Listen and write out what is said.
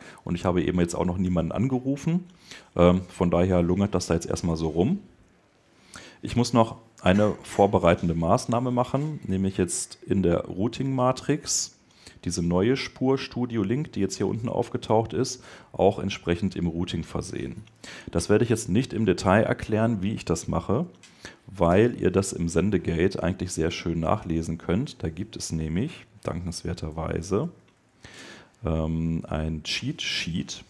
und ich habe eben jetzt auch noch niemanden angerufen. Von daher lungert das da jetzt erstmal so rum. Ich muss noch eine vorbereitende Maßnahme machen, nämlich jetzt in der Routing-Matrix diese neue Spur Studio Link, die jetzt hier unten aufgetaucht ist, auch entsprechend im Routing versehen. Das werde ich jetzt nicht im Detail erklären, wie ich das mache, weil ihr das im Sendegate eigentlich sehr schön nachlesen könnt. Da gibt es nämlich dankenswerterweise ein Cheat Sheet,